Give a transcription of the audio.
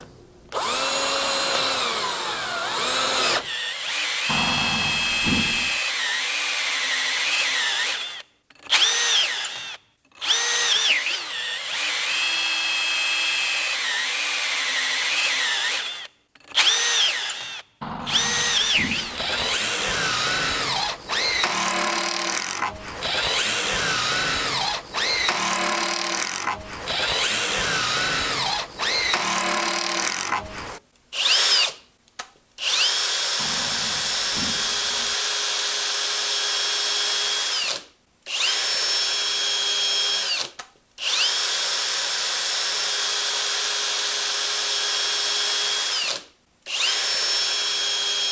(no speech)